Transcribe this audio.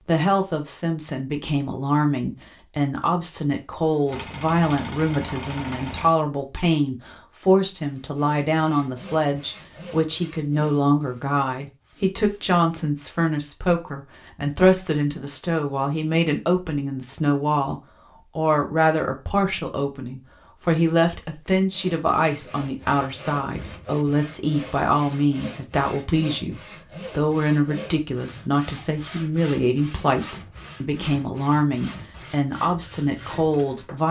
The health of Simpson became alarming. An obstinate cold, violent rheumatism, and intolerable pain forced him to lie down on the sledge, which he could no longer guide. He took Johnson's furnace poker and thrust it into the stove while he made an opening in the snow wall, or rather a partial opening, for he left a thin sheet of ice on the outer side. "Oh, let's eat by all means, if that will please you, though we're in a ridiculous, not to say humiliating plight." It became alarming. An obstinate cold,